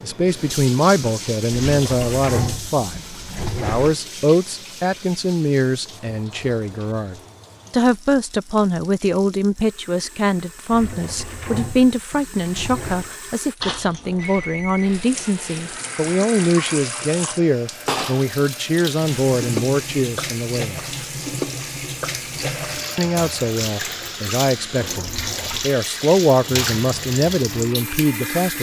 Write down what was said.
The space between my bulkhead and the men's I allotted 5. Bowers, Oates, Atkinson, Mears, and Cherry Garrard. To have burst upon her with the old impetuous, candid fondness would have been to frighten and shock her, as if with something bordering on indecency. But we only knew she was getting clear when we heard cheers on board and more cheers from the whales. Turning out so well, as I expected. They are slow walkers and must inevitably impede the faster